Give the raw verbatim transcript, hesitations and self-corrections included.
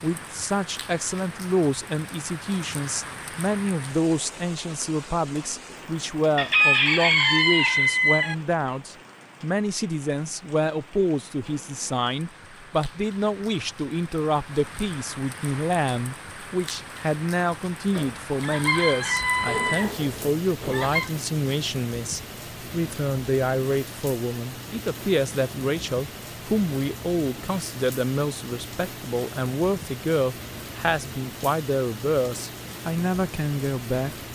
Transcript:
With such excellent laws and institutions, many of those ancient republics, which were of long durations, were endowed. Many citizens were opposed to his design, but did not wish to interrupt the peace with Milan, which had now continued for many years. "I thank you for your polite insinuation, miss," returned the irate forewoman. "It appears that Rachel, whom we all considered a most respectable and worthy girl, has been quite the reverse." "I never can go back,"